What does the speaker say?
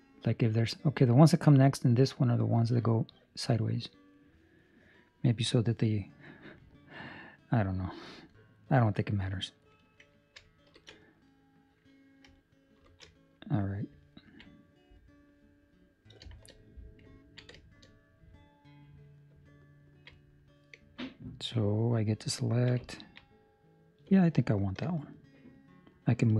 Like if there's, okay, the ones that come next in this one are the ones that go sideways. Maybe so that they, I don't know. I don't think it matters. All right. So I get to select. Yeah, I think I want that one. I can move.